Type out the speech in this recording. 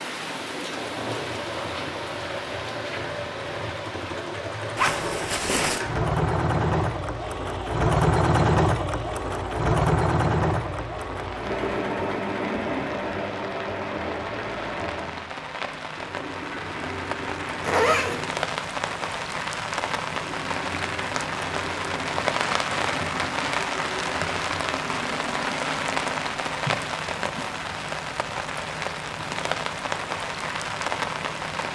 (no speech)